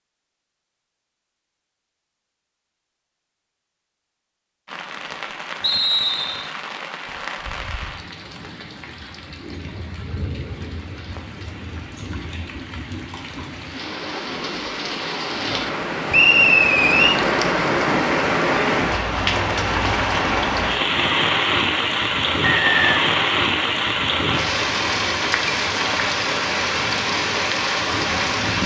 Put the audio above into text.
(no speech)